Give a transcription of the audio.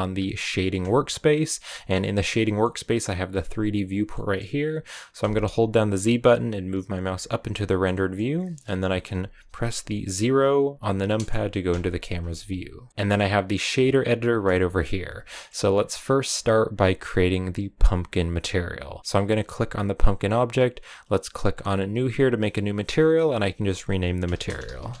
on the shading workspace, and in the shading workspace I have the 3D viewport right here. So I'm going to hold down the Z button and move my mouse up into the rendered view, and then I can press the 0 on the numpad to go into the camera's view. And then I have the shader editor right over here. So let's first start by creating the pumpkin material. So I'm going to click on the pumpkin object. Let's click on a new here to make a new material, and I can just rename the material.